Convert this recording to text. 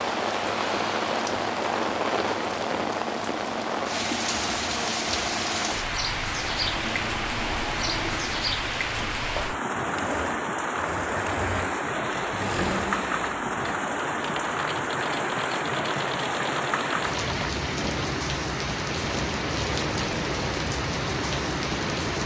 (no speech)